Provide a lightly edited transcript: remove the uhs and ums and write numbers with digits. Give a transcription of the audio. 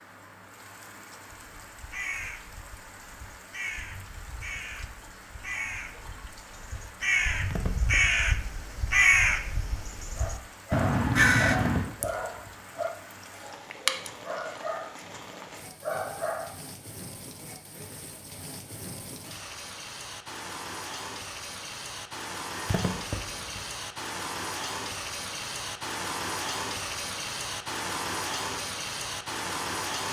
(no speech)